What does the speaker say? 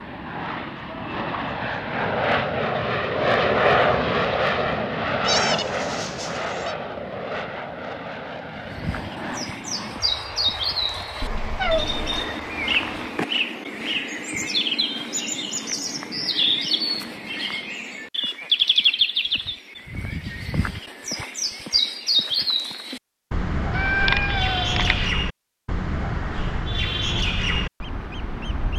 (no speech)